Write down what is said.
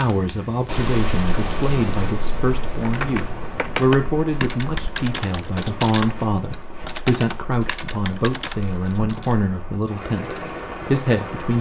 Hours of observation displayed by this firstborn youth were reported with much detail by the fond father, who sat crouched upon a boat sail in one corner of the little tent, his head between